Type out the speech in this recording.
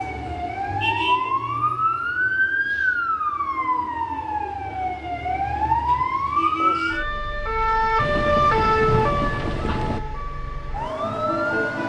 (no speech)